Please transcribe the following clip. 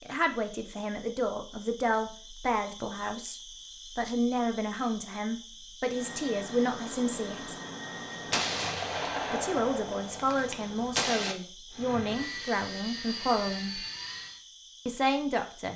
It had waited for him at the door of the dull, bare little house that had never been a home to him, but his tears would not let him see it. The two older boys followed him more slowly, yawning, growling, and quarrelling. "You saying, Doctor?"